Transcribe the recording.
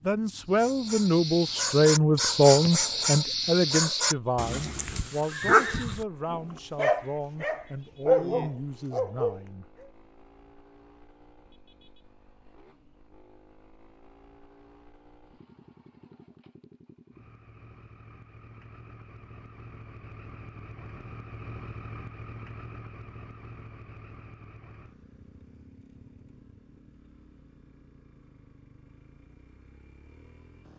Then swell the noble strain with song and elegance divine, while goddesses around shall throng, and all muses nine.